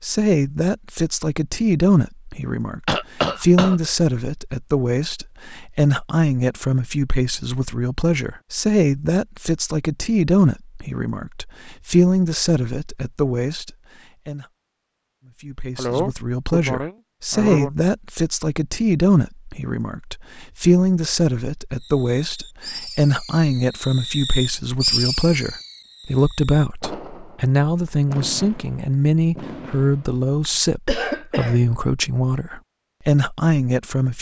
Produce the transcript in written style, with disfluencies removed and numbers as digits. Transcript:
"Say, that fits like a T, don't it?" he remarked, feeling the set of it at the waist, and eyeing it from a few paces with real pleasure. "Say, that fits like a T, don't it?" he remarked, feeling the set of it at the waist, and a few paces with real pleasure. "Say, that fits like a T, don't it?" he remarked, feeling the set of it at the waist, and eyeing it from a few paces with real pleasure. They looked about, and now the thing was sinking, and Minnie heard the low sip of the encroaching water. And eyeing it from a